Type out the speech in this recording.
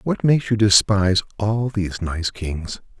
What makes you despise all these nice kings?